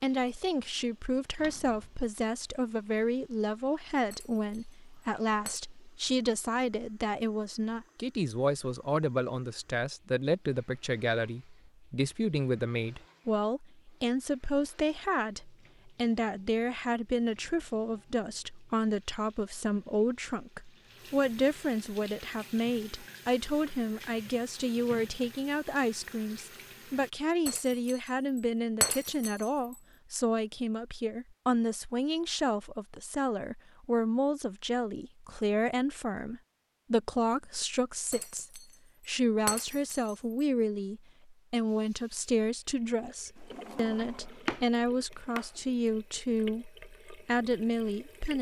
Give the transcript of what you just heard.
and I think she proved herself possessed of a very level head when, at last, she decided that it was not. Kitty's voice was audible on the stairs that led to the picture gallery, disputing with the maid. Well, and suppose they had, and that there had been a trifle of dust on the top of some old trunk. What difference would it have made? I told him I guessed you were taking out the ice creams, but Catty said you hadn't been in the kitchen at all, so I came up here. On the swinging shelf of the cellar were molds of jelly, clear and firm. The clock struck 6. She roused herself wearily and went upstairs to dress. Janet, and I was cross to you too, added Milly penitently.